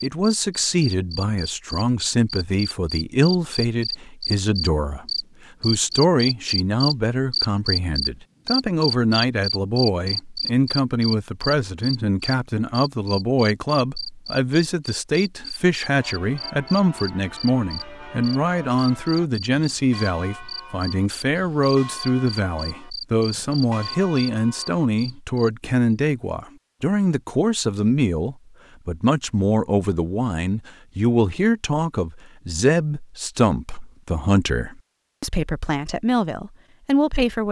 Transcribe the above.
It was succeeded by a strong sympathy for the ill-fated Isidora, whose story she now better comprehended. Stopping overnight at La Boy, in company with the president and captain of the La Boy Club, I visit the State Fish Hatchery at Mumford next morning and ride on through the Genesee Valley, finding fair roads through the valley, though somewhat hilly and stony toward Canandaigua. During the course of the meal, but much more over the wine, you will hear talk of Zeb Stump, the hunter. Newspaper plant at Millville, and we'll pay for